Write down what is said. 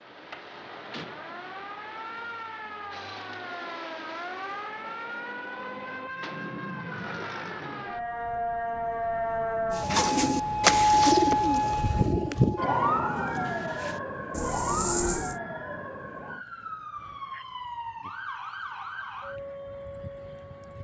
(no speech)